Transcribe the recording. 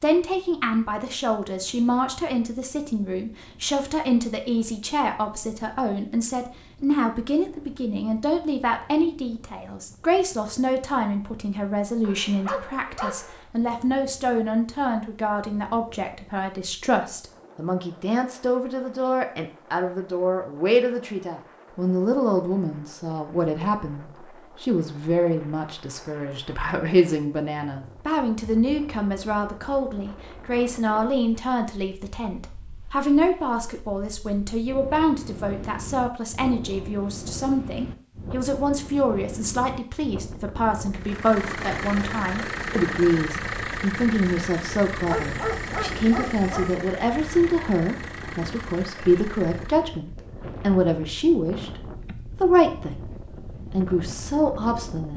Then taking Anne by the shoulders she marched her into the sitting room, shoved her into the easy chair opposite her own, and said, "Now begin at the beginning, and don't leave out any details." Grace lost no time in putting her resolution into practice, and left no stone unturned regarding the object of her distrust. The monkey danced over to the door, and out of the door, away to the tree top. When the little old woman saw what had happened, she was very much discouraged about raising Bananas. Bowing to the newcomers rather coldly, Grace and Arline turned to leave the tent. "Having no basketball this winter, you were bound to devote that surplus energy of yours to something." He was at once furious and slightly pleased, if a person could be both at one time. By degrees, and thinking herself so clever, she came to fancy that whatever seemed to her must of course be the correct judgment, and whatever she wished, the right thing, and grew so obstinate